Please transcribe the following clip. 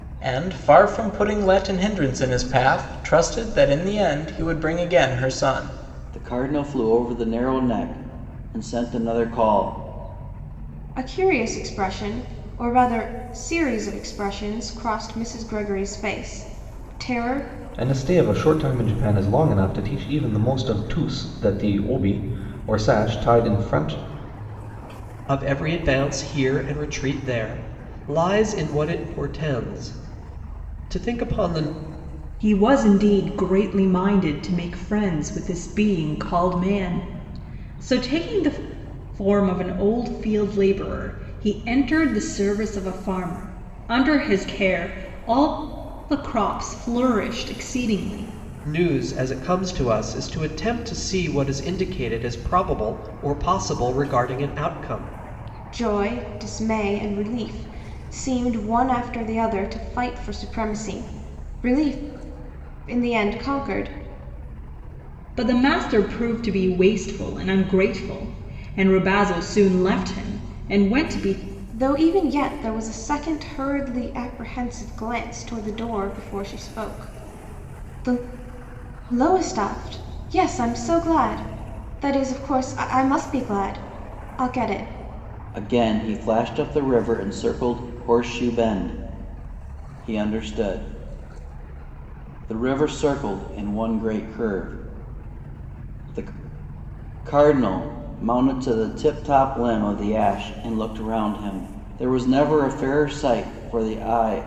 and, far from putting let and hindrance in his path, trusted that in the end he would bring again her son. The cardinal flew over the narrow neck and sent another call. A curious expression, or rather series of expressions, crossed Mrs. Gregory's face. Terror, and a stay of a short time in Japan is long enough to teach even the most obtuse that the obi, or sash, tied in front of every advance here and retreat there, lies in what it portends. To think upon the... He was indeed greatly minded to make friends with this being called man. So taking the form of an old field laborer, he entered the service of a farmer. Under his care, all the crops flourished exceedingly. News, as it comes to us, is to attempt to see what is indicated as probable or possible regarding an outcome. Joy, dismay, and relief seemed one after the other to fight for supremacy. Relief, in the end, conquered. But the master proved to be wasteful and ungrateful, and Rubezahl soon left him and went to be... Though even yet there was a second hurriedly apprehensive glance toward the door before she spoke. The Lowestoft. Yes, I'm so glad. That is, of course, I must be glad. I'll get it. Again he flashed up the river and circled Horseshoe Bend. He understood. The river circled in one great curve. The cardinal mounted to the tip-top limb of the ash and looked around him. There was never a fairer sight for the eye